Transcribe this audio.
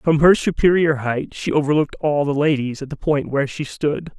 From her superior height, she overlooked all the ladies at the point where she stood.